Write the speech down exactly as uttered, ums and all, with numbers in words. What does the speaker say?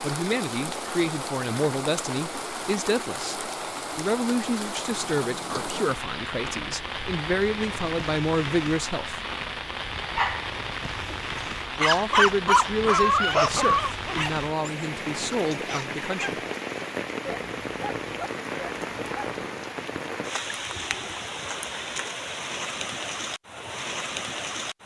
but humanity, created for an immortal destiny, is deathless. The revolutions which disturb it are purifying crises, invariably followed by more vigorous health. Law favored this realization of the serf in not allowing him to be sold out of the country.